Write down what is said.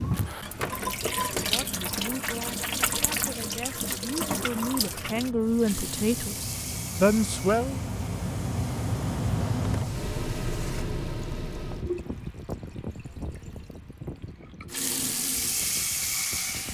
Kangaroo and potatoes. Then swell.